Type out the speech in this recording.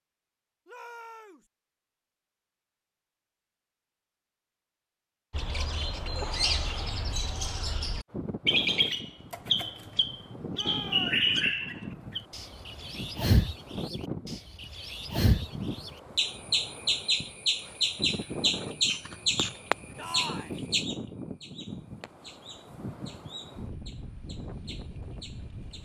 Loose!